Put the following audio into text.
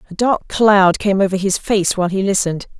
A dark cloud came over his face while he listened.